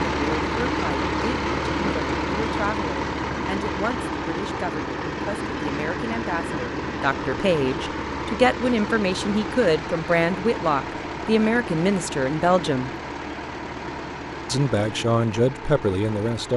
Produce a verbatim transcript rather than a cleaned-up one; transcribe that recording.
Your pilot did reach a conclusion you were traveling, and at once the British government requested the American ambassador, Doctor Page, to get what information he could from Brand Whitlock, the American minister in Belgium. Bagshaw and Judge Pepperly and the rest